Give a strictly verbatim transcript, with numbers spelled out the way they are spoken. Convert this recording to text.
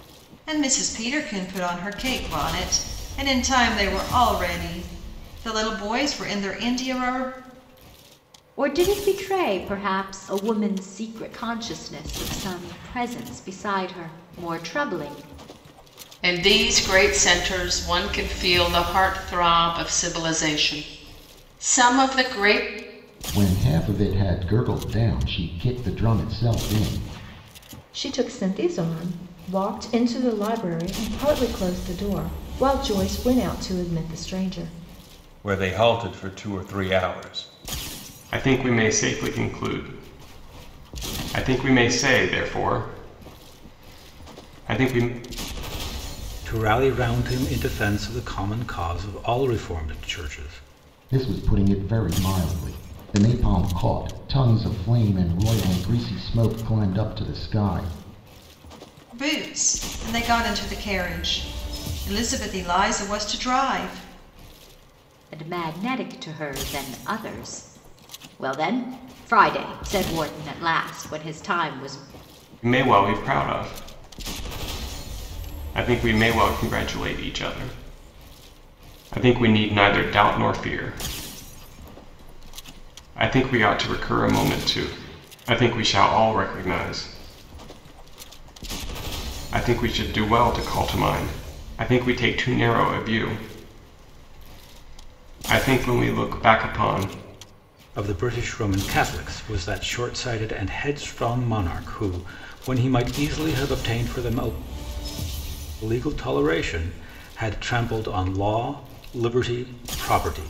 and Missus Peterkin put on her cake bonnet, and in time they were all ready. The little boys were in their India rubber. Or did it betray, perhaps, a woman's secret consciousness of some presence beside her, more troubling? In these great centers, one can feel the heart-throb of civilization. Some of the great... When half of it had gurgled down, she kicked the drum itself in. She took Cynthia's arm, walked into the library, and partly closed the door, while Joyce went out to admit the stranger. Where they halted for two or three hours. I think we may safely conclude. I think we may say, therefore, I think we... To rally round him in defense of the common cause of all Reformed churches. This was putting it very mildly. The napalm caught. Tongues of flame and royal and greasy smoke climbed up to the sky. Boots, and they got into the carriage. Elizabeth Eliza was to drive. And magnetic to her than others. Well then, Friday, said Wharton at last, when his time was... We may well be proud of. I think we may well congratulate each other. I think we need neither doubt nor fear. I think we ought to recur a moment to. I think we shall all recognize. I think we should do well to call to mind. I think we take too narrow a view. I think when we look back upon... Of the British Roman Catholics was that short-sighted and headstrong monarch who, when he might easily have obtained for them a legal toleration, had trampled on law, liberty, property,